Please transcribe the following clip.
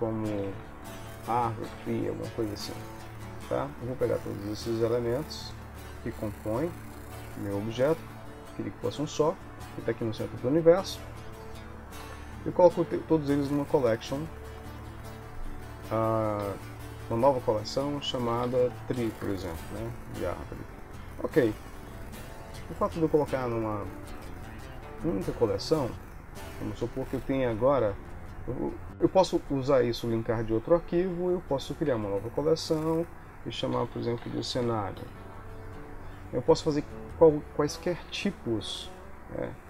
como árvore, tria, alguma coisa assim, tá? Eu vou pegar todos esses elementos que compõem o meu objeto, queria que fosse um só, que está aqui no centro do universo, e coloco todos eles numa collection, uma nova coleção chamada Tree, por exemplo, né? De árvore. Ok. O fato de eu colocar numa única coleção, vamos supor que eu tenha agora, eu posso usar isso, linkar de outro arquivo, eu posso criar uma nova coleção e chamar, por exemplo, de cenário. Eu posso fazer quaisquer tipos